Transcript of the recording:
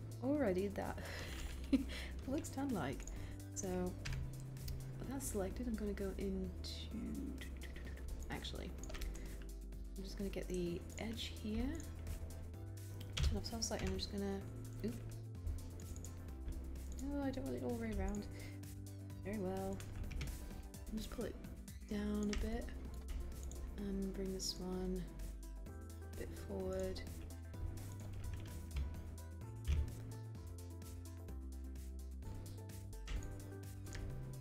already that looks tan-like. So that's selected. I'm going to go into, actually, I'm just going to get the edge here, turn off soft light, and I'm just going to, oop. No, I don't want it all the way around. Very well. I'll just pull it down a bit and bring this one a bit forward.